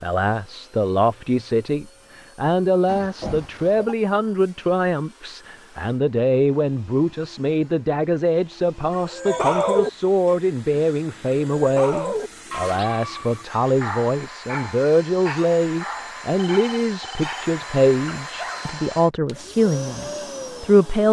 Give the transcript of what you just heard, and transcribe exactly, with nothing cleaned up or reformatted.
Alas, the lofty city, and alas, the trebly hundred triumphs, and the day when Brutus made the dagger's edge surpass the conqueror's sword in bearing fame away. Alas for Tully's voice, and Virgil's lay, and Livy's pictured page. The altar was healing them through a pale